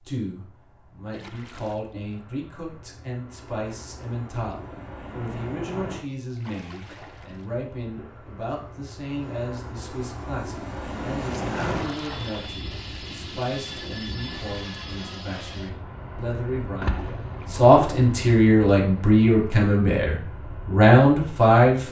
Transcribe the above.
stew might be called a pre-cooked and spiced Emmental, for the original cheese is made and ripened about the same as the Swiss classic, and is afterward melted, spiced, and reformed into vacherie, leathery rind, soft interior like Brie or Camembert, round 5